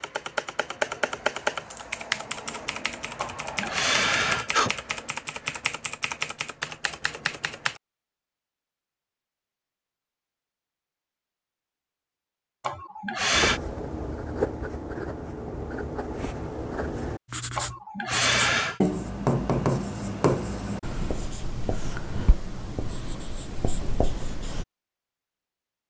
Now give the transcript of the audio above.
(no speech)